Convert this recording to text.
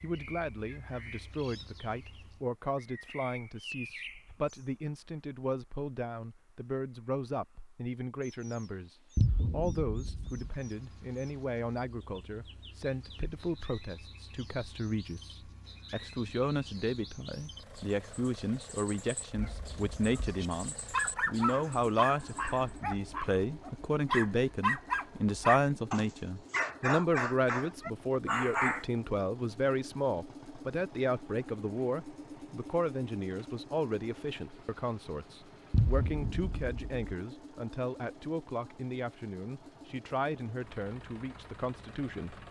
He would gladly have destroyed the kite, or caused its flying to cease, but the instant it was pulled down, the birds rose up in even greater numbers. All those who depended in any way on agriculture sent pitiful protests to Castor Regis. Exclusiones debitae, the exclusions or rejections which nature demands. We know how large a part these play, according to Bacon, in the science of nature. The number of graduates before the year 1812 was very small, but at the outbreak of the war, the Corps of Engineers was already efficient for consorts. Working 2 kedge anchors until at 2 o'clock in the afternoon, she tried in her turn to reach the Constitution,